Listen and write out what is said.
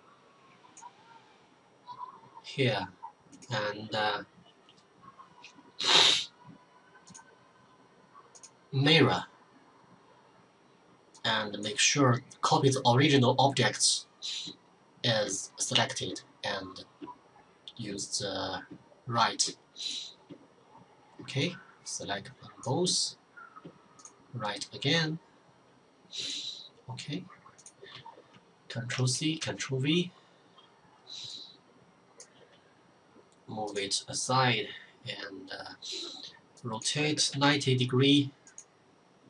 here, and mirror, and make sure copy the original objects is selected, and use the right. Okay, select on both, right again. Okay, Ctrl C, Ctrl V, move it aside and rotate 90 degrees